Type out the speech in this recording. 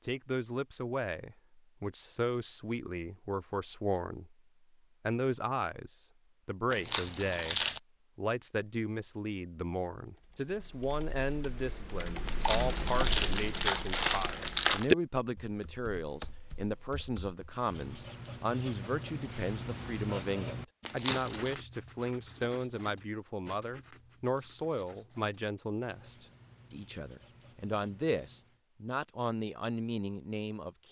take those lips away, which so sweetly were forsworn, and those eyes, the break of day, lights that do mislead the morn. To this one end of discipline, all parts of nature conspire. The new republican materials in the persons of the Commons, on whose virtue depends the freedom of England. I do not wish to fling stones at my beautiful mother, nor soil my gentle nest. Each other, and on this, not on the unmeaning name of